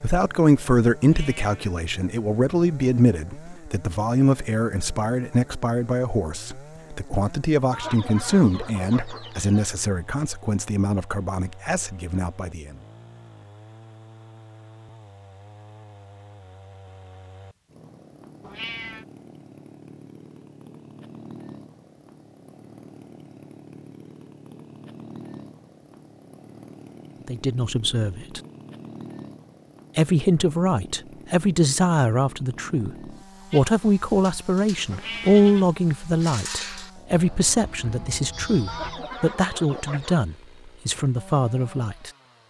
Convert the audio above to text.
Without going further into the calculation, it will readily be admitted that the volume of air inspired and expired by a horse, the quantity of oxygen consumed, and, as a necessary consequence, the amount of carbonic acid given out by the animal, they did not observe it. Every hint of right, every desire after the true, whatever we call aspiration, all longing for the light, every perception that this is true, that ought to be done, is from the Father of Light.